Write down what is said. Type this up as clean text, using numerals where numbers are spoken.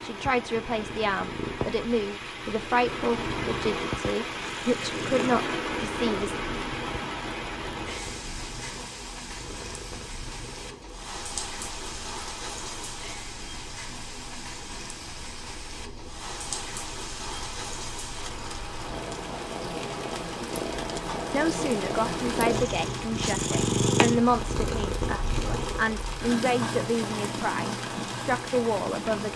She tried to replace the arm, but it moved with a frightful rigidity which could not deceive us. No sooner got inside the gate and shut it than the monster came afterwards, and, enraged at losing his pride, struck the wall above the